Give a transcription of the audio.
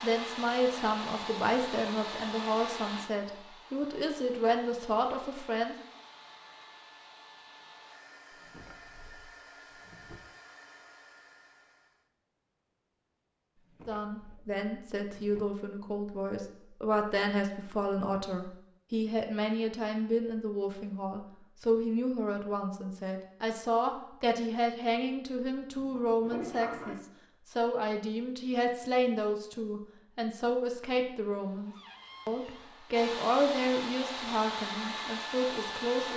Then smiled some of the bystanders, and the Hall Song said, "Good is it when the thought of a friend done." "Then," said Theodulf in a cold voice, "what then has befallen Ottar?" He had many a time been in the Wolfing Hall, so he knew her at once, and said, "I saw that he had hanging to him 2 Roman Saxons, so I deemed he had slain those 2, and so escaped the Romans." All gave all their ears to hearkening, and stood as close